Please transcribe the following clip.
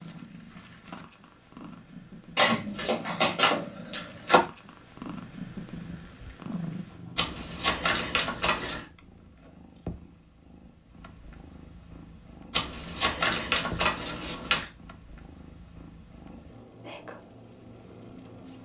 Ecco.